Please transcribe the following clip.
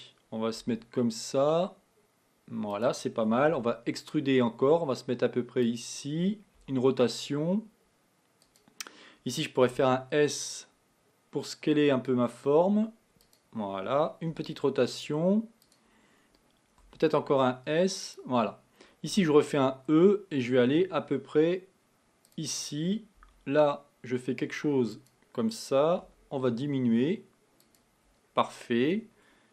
On va se mettre comme ça. Voilà, c'est pas mal. On va extruder encore. On va se mettre à peu près ici. Une rotation. Ici, je pourrais faire un S pour scaler un peu ma forme. Voilà, une petite rotation. Peut-être encore un S. Voilà. Ici, je refais un E et je vais aller à peu près ici. Là, je fais quelque chose comme ça. On va diminuer. Parfait.